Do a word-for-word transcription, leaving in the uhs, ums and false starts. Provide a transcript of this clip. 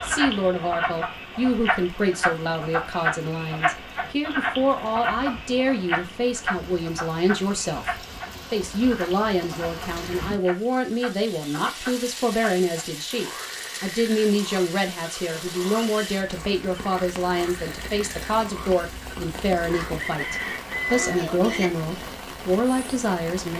See, Lord of Arkle, you who can prate so loudly of cods and lions, here before all I dare you to face Count William's lions yourself. Face you the lions, Lord Count, and I will warrant me they will not prove as forbearing as did she. I did mean these young red hats here, who do no more dare to bait your father's lions than to face the cods of Dork in fair and equal fight. This and a girl general, warlike desires may